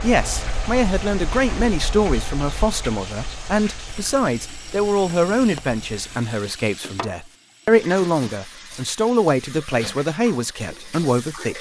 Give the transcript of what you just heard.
Yes, Maya had learned a great many stories from her foster mother, and, besides, they were all her own adventures and her escapes from death. Eric no longer, and stole away to the place where the hay was kept and wove a thick